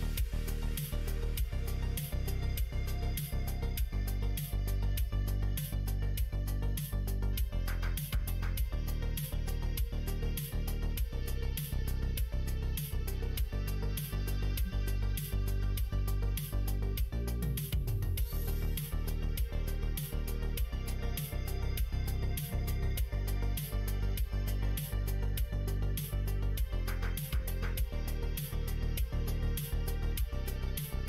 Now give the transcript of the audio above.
(no speech)